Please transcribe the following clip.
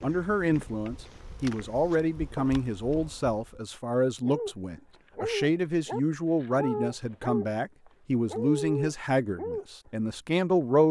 Under her influence, he was already becoming his old self as far as looks went. A shade of his usual ruddiness had come back. He was losing his haggardness, and the scandal rose